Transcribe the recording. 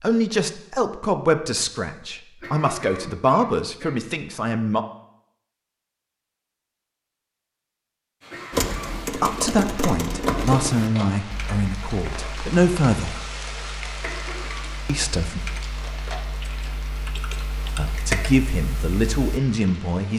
Only just help cobweb to scratch. I must go to the barber's, for methinks I am up to that point, Larsen and I are in the court, but no further. To give him the little Indian boy